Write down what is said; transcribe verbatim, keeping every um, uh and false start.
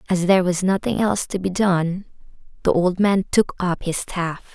As there was nothing else to be done, the old man took up his staff